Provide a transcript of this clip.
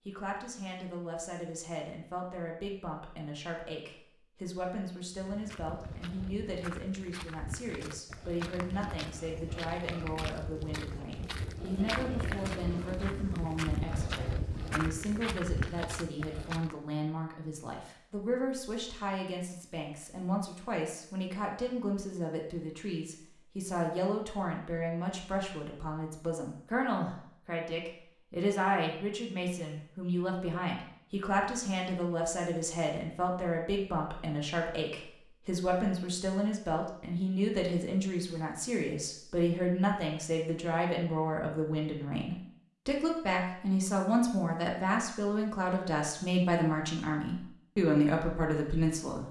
He clapped his hand to the left side of his head and felt there a big bump and a sharp ache. His weapons were still in his belt, and he knew that his injuries were not serious, but he heard nothing save the drive and roar of the wind and rain. He had never before been further from home than Exeter, and a single visit to that city had formed the landmark of his life. The river swished high against its banks, and once or twice, when he caught dim glimpses of it through the trees, he saw a yellow torrent bearing much brushwood upon its bosom. "Colonel," cried Dick, "it is I, Richard Mason, whom you left behind." He clapped his hand to the left side of his head and felt there a big bump and a sharp ache. His weapons were still in his belt, and he knew that his injuries were not serious, but he heard nothing save the drive and roar of the wind and rain. Dick looked back, and he saw once more that vast billowing cloud of dust made by the marching army. On the upper part of the peninsula,